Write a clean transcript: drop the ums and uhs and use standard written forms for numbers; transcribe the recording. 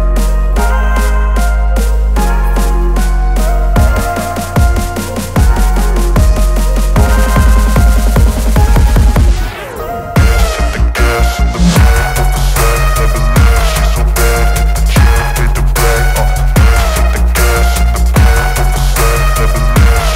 (no speech)